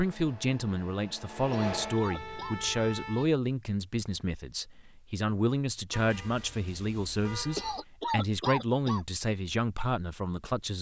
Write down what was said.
Springfield gentleman relates the following story, which shows Lawyer Lincoln's business methods, his unwillingness to charge much for his legal services, and his great longing to save his young partner from the clutches